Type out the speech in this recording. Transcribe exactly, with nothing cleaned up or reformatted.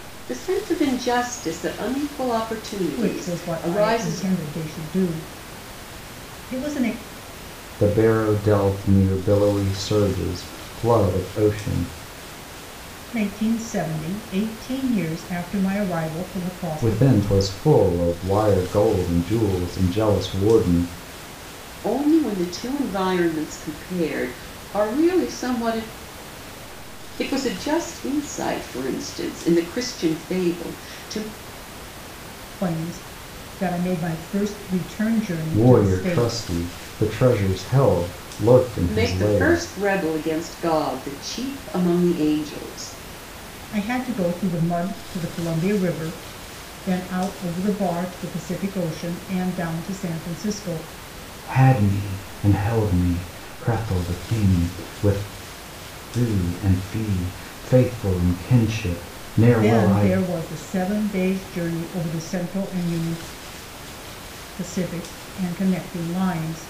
The sense of injustice that unequal opportunities Which is what arises. I intended they should do. It was an. The barrow delved near billowy surges, flood of ocean. eighteen seventy, eighteen years after my arrival from the crossing. Within 'twas full of wire gold and jewels and jealous warden. Only when the two environments compared are really somewhat. A, it was a just insight, for instance, in the Christian fable to claims that I made my first return journey. Warrior to the trusty, the treasures held, lurked in his lair. Make the first rebel against God, the chief among the angels. I had to go through the mud to the Columbia River, then out over the bar to the Pacific Ocean, and down to San Francisco. Had me and held me, prattled the king, with food and fee, faithful in kinship, ne'er will I. Then there was the seven days' journey over the Central and Union Pacific and connecting lines.